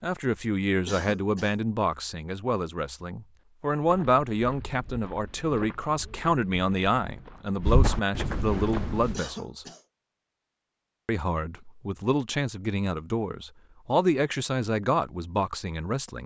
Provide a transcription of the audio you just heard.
After a few years I had to abandon boxing as well as wrestling, for in one bout a young captain of artillery cross-countered me on the eye, and the blow smashed the little blood vessels. Very hard, with little chance of getting out of doors. All the exercise I got was boxing and wrestling.